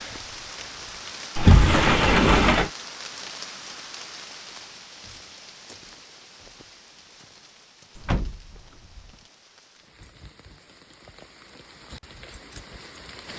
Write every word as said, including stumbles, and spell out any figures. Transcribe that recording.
(no speech)